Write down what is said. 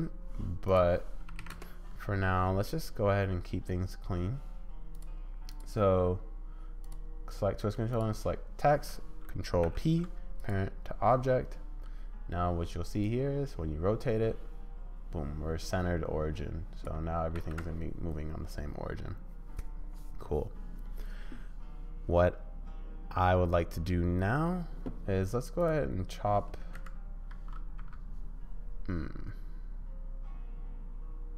but for now, let's just go ahead and keep things clean. So select twist controller and select text, Control P, parent to object. Now what you'll see here is when you rotate it, boom, we're centered origin. So now everything's gonna be moving on the same origin. Cool. What I would like to do now is let's go ahead and chop.